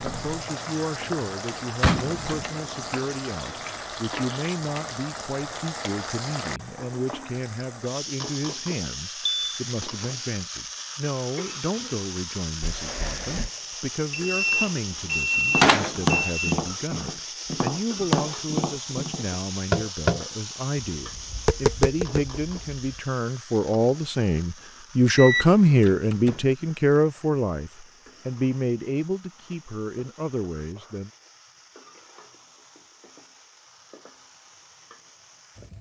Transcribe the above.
Approach if you are sure that you have no personal security out, which you may not be quite equal to meeting, and which can have got into his hands. It must have been fancy. No, don't go, rejoined Mrs. Possum, because we are coming to business instead of having begun it. And you belong to us as much now, my dear Bella, as I do. If Betty Higden can be turned for all the same, you shall come here and be taken care of for life, and be made able to keep her in other ways than